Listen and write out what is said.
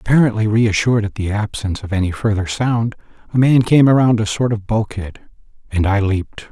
Apparently reassured at the absence of any further sound, a man came around a sort of bulkhead, and I leaped